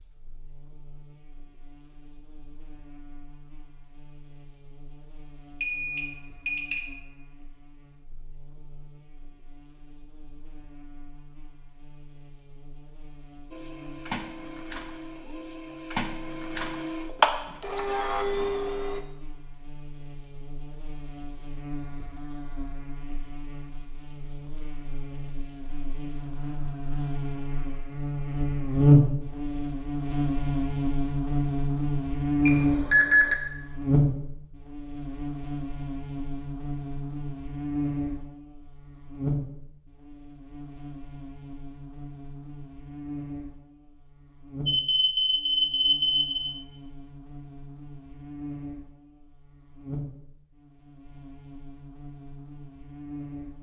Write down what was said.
(no speech)